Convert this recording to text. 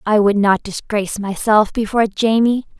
I would not disgrace myself before Jamie,